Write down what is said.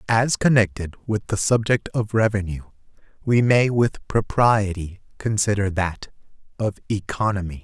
As connected with the subject of revenue, we may with propriety consider that of economy.